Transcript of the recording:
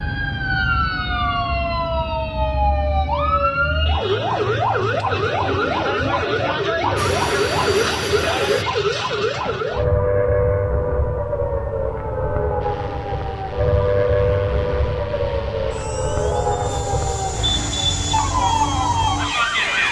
(no speech)